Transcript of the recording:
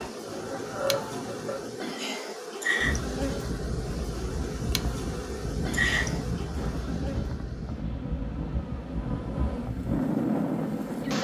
(no speech)